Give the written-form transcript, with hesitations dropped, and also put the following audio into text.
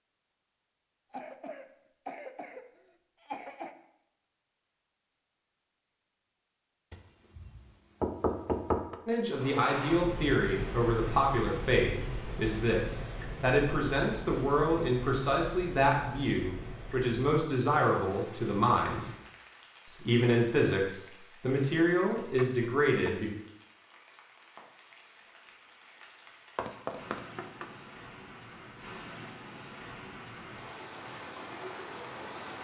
Advantage of the ideal theory over the popular faith is this, that it presents the world in precisely that view which is most desirable to the mind. Even in physics, the material is degraded before